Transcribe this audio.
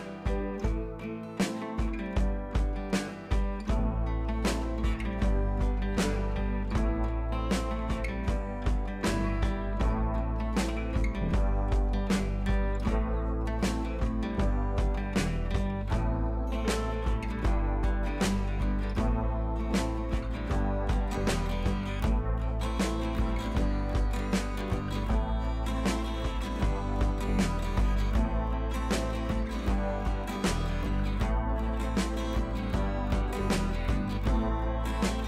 (no speech)